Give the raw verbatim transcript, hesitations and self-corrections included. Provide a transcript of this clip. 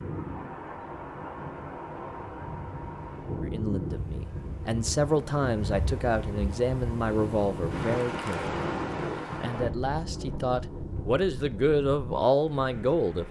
Inland of me, and several times I took out and examined my revolver very carefully. And at last he thought, "What is the good of all my gold if